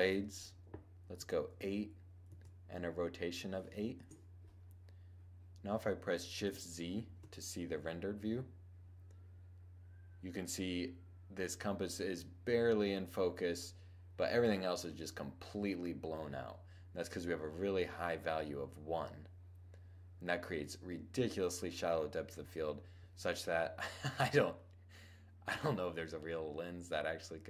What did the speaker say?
blades. Let's go 8 and a rotation of 8. Now if I press Shift Z to see the rendered view, you can see this compass is barely in focus, but everything else is just completely blown out. That's because we have a really high value of 1. And that creates ridiculously shallow depth of field, such that I don't know if there's a real lens that actually